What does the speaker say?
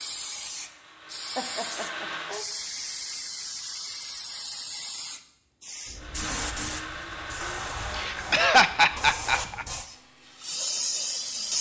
(no speech)